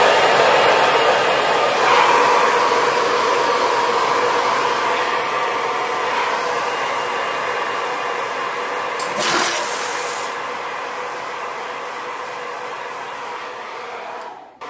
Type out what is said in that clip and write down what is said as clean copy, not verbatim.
(no speech)